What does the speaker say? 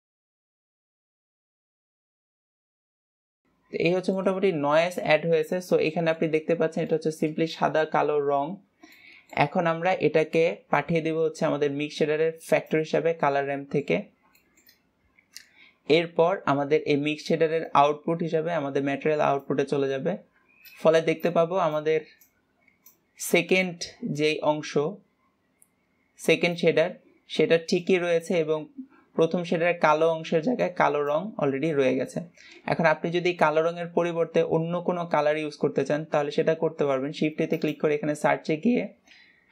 এই হচ্ছে মোটামুটি নয়েজ অ্যাড হয়েছে। সো এখানে আপনি দেখতে পাচ্ছেন এটা হচ্ছে সিম্পলি সাদা কালো রং। এখন আমরা এটাকে পাঠিয়ে দেব হচ্ছে আমাদের মিক্স শেডারের ফ্যাক্টর হিসাবে কালার র্যাম থেকে। এরপর আমাদের এই মিক্স শেডারের আউটপুট হিসাবে আমাদের ম্যাটেরিয়াল আউটপুটে চলে যাবে। ফলে দেখতে পাবো আমাদের সেকেন্ড যেই অংশ সেকেন্ড শেডার সেটা ঠিকই রয়েছে এবং প্রথম শেডারের কালো অংশের জায়গায় কালো রং অলরেডি রয়ে গেছে। এখন আপনি যদি কালো রঙের পরিবর্তে অন্য কোনো কালার ইউজ করতে চান তাহলে সেটা করতে পারবেন। শিফটেতে ক্লিক করে এখানে সার্চে গিয়ে